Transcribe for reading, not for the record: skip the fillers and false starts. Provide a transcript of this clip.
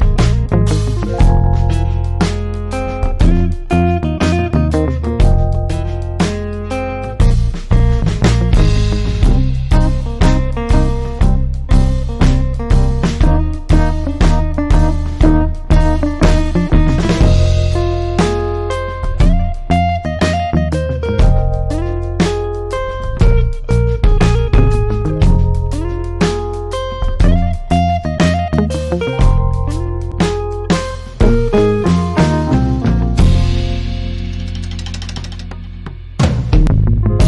(no speech)